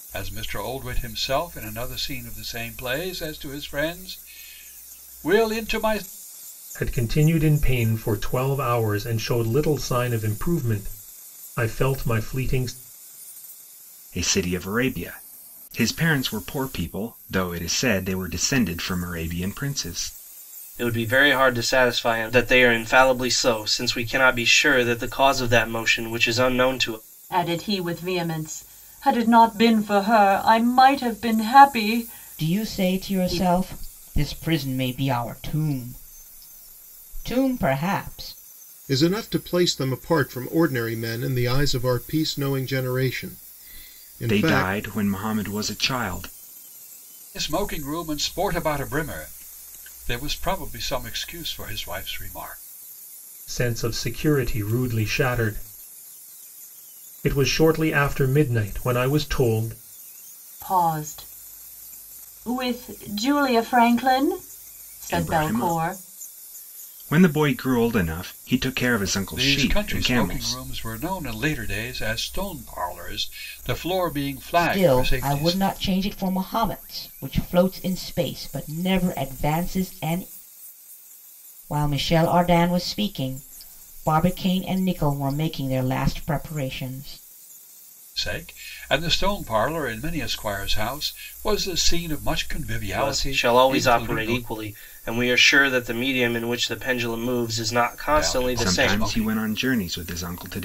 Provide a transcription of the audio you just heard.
As Mr. Oldwit himself, in another scene of the same play, says to his friends, "We'll into my..." had continued in pain for 12 hours and showed little sign of improvement. I felt my fleeting... A city of Arabia. His parents were poor people, though it is said they were descended from Arabian princes. It would be very hard to satisfy him that they are infallibly so, since we cannot be sure that the cause of that motion, which is unknown to us," added he with vehemence, "had it not been for her, I might have been happy." Do you say to yourself, this prison may be our tomb? Tomb, perhaps, is enough to place them apart from ordinary men in the eyes of our peace-knowing generation. They died when Muhammad was a child. A smoking room and sport about a brimmer. There was probably some excuse for his wife's remark. Sense of security rudely shattered. It was shortly after midnight when I was told... Paused. "With Julia Franklin?" said Belcour. When the boy grew old enough, he took care of his uncle's sheep and camels. These country smoking rooms were known in later days as stone parlors, the floor being flagged for safety. Still, I would not change it for Muhammad's, which floats in space but never advances and... While Michel Ardan was speaking, Barbicane and Nicholl were making their last preparations. And the stone parlor in many a squire's house was the scene of much conviviality. Shall always operate equally, and we are sure that the medium in which the pendulum moves is not constantly the same. Sometimes he went on journeys with his uncle to